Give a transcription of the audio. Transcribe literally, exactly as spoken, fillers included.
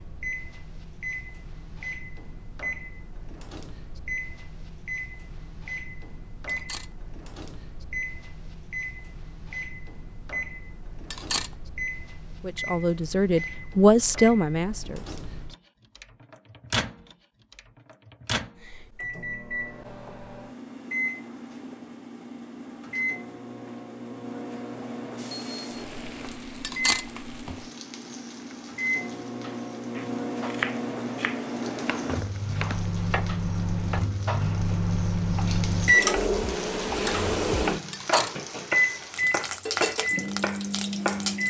which, although deserted, was still my master's.